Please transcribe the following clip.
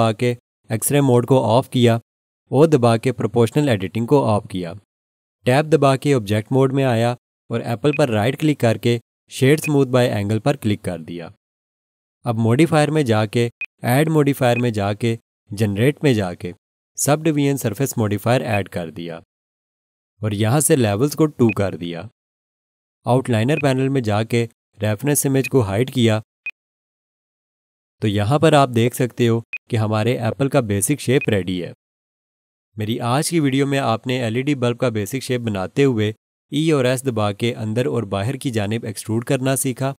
के x ray mode को of किया, ओ दबा के प्रोपोर्शनल एडिटिंग को ऑफ किया। टैब दबा के ऑब्जेक्ट मोड में आया और एप्पल पर राइट क्लिक करके शेड स्मूथ बाय एंगल पर क्लिक कर दिया। अब मॉडिफायर में जाके ऐड मॉडिफायर में जाके जनरेट में जाके sub division surface modifier add कर दिया और यहाँ से लेवल्स को 2 कर दिया। आउटलाइनर पैनल में जाके रेफरेंस इमेज को हाइड किया तो यहाँ पर आप देख सकते हो कि हमारे एप्पल का बेसिक शेप रेडी है। मेरी आज की वीडियो में आपने एलईडी बल्ब का बेसिक शेप बनाते हुए ई और एस दबा के अंदर और बाहर की जानिब एक्सट्रूड करना सीखा।